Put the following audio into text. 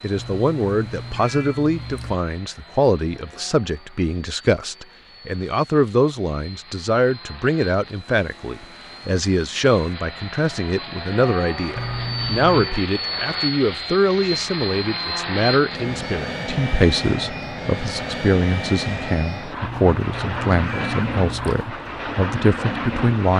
It is the one word that positively defines the quality of the subject being discussed, and the author of those lines desired to bring it out emphatically, as he has shown by contrasting it with another idea. Now repeat it after you have thoroughly assimilated its matter and spirit. 2 paces of his experiences in camp, in quarters, and flambeaux, and elsewhere, of the difference between life